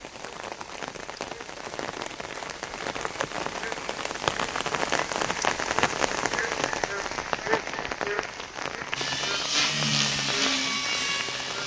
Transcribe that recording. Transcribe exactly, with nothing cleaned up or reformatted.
(no speech)